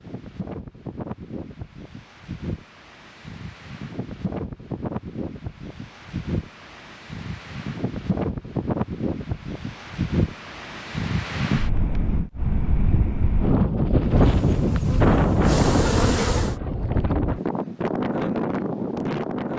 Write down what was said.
(no speech)